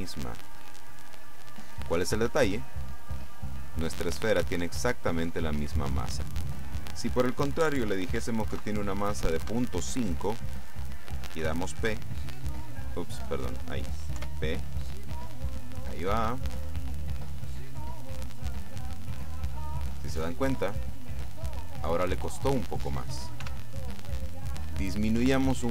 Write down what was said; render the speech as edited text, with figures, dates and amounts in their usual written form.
misma. ¿Cuál es el detalle? Nuestra esfera tiene exactamente la misma masa. Si por el contrario le dijésemos que tiene una masa de 0.5 y damos P, P, ahí va. Si se dan cuenta, ahora le costó un poco más. Disminuyamos un